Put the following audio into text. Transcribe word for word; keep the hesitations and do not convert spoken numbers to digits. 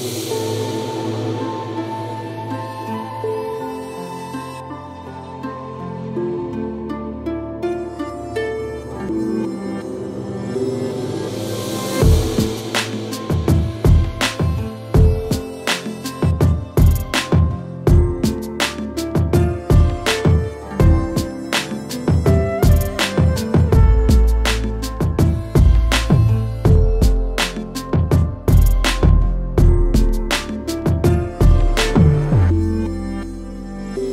(no speech)